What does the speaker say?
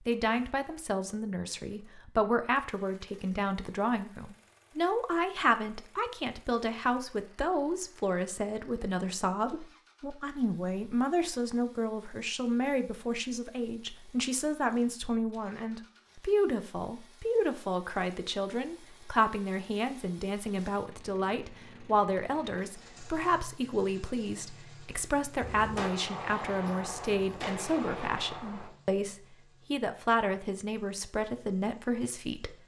They dined by themselves in the nursery, but were afterward taken down to the drawing room. "No, I haven't. I can't build a house with those," Flora said with another sob. "Well, anyway, Mother says no girl of hers shall marry before she's of age, and she says that means 21, and—" "Beautiful, beautiful," cried the children, clapping their hands and dancing about with delight, while their elders, perhaps equally pleased, expressed their admiration after a more staid and sober fashion. "He that flattereth his neighbor spreadeth a net for his feet,"